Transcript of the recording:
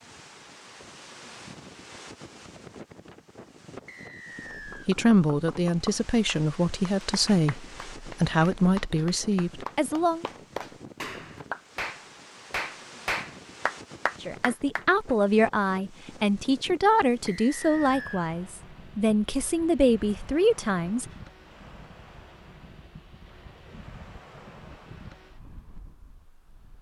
He trembled at the anticipation of what he had to say, and how it might be received. As long as the apple of your eye, and teach your daughter to do so likewise. Then kissing the baby 3 times,